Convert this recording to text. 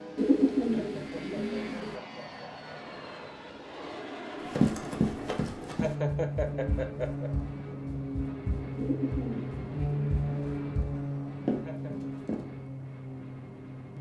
(no speech)